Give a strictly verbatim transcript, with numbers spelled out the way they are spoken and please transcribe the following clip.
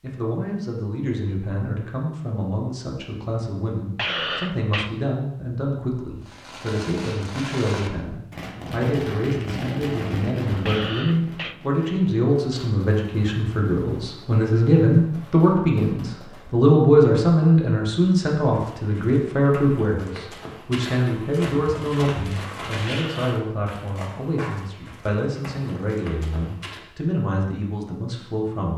If the wives of the leaders in Japan are to come from among such a class of women, something must be done, and done quickly, for the sake of the future of Japan, either to raise the standard of the men in regard to women, or to change the old system of education for girls. When this is given, the work begins. The little boys are summoned and are soon sent off to the great fireproof warehouse, which stands with heavy doors thrown open on the other side of the platform away from the street. By licensing and regulating them, to minimize the evils that must flow from them.